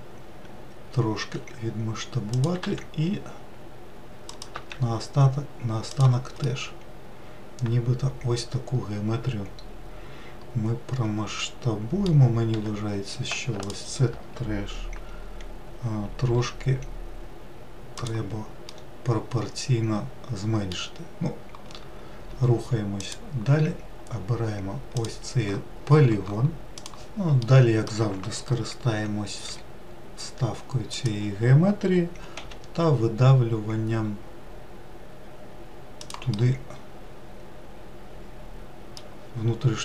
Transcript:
трошки відмасштабувати і наостанок теж нібито ось таку геометрію ми промасштабуємо. Мені вважається, що ось це трошки треба пропорційно зменшити. Ну, рухаємось далі, обираємо ось цей полігон. Ну, далі, як завжди, скористаємось вставкою цієї геометрії та видавлюванням туди внутрішнього